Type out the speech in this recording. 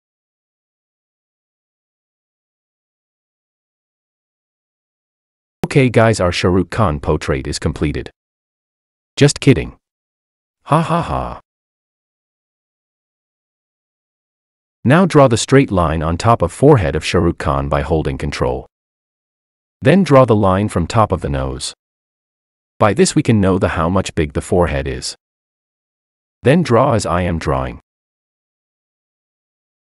Okay guys, our Shah Rukh Khan portrait is completed. Just kidding. Ha ha ha. Now draw the straight line on top of forehead of Shah Rukh Khan by holding Ctrl. Then draw the line from top of the nose. By this we can know how much big the forehead is. Then draw as I am drawing.